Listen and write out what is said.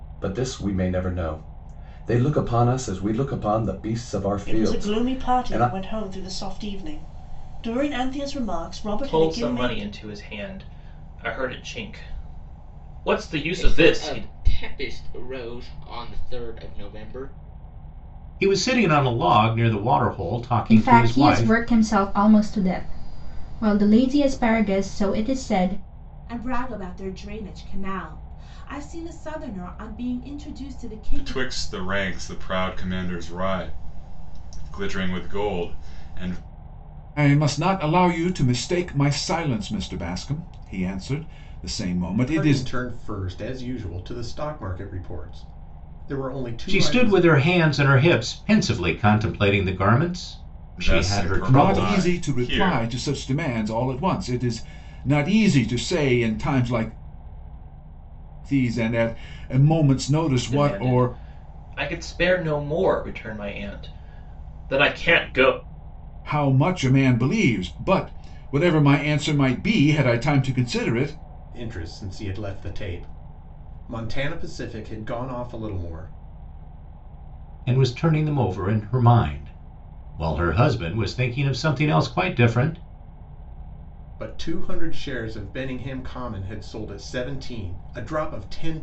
But this we may never know. They look upon us as we look upon the beasts of our fields. It was a gloomy party that went home through the soft evening. During Anthea's remarks, Robert pulled some money into his hand. I heard it chink. What's the use of this? A tempest arose on the 3rd of November. He was sitting on a log near the waterhole talking to his wife. In fact, he has worked himself almost to death. While the lazy asparagus, so it is said, and brag about their drainage canal. I've seen a southerner on being introduced to the king. Betwixt the ranks the proud commanders ride, glittering with gold, and... I must not allow you to mistake my silence, Mr. Bascom, he answered. The same moment it is... turned first, as usual, to the stock market reports. There were only 2 She stood with her hands on her hips, pensively contemplating the garments. She had her troubles. Not easy to reply to such demands all at once. It is not easy to say in times like these and at a moment's notice what or... I could spare no more, returned my aunt. Then I can't go. How much a man believes, but whatever my answer might be, had I time to consider it... Interest since he had left the tape. Montana Pacific had gone off a little more, and was turning them over in her mind, while her husband was thinking of something else quite different. But 200 shares of Benningham Common had sold at 17, a drop of 10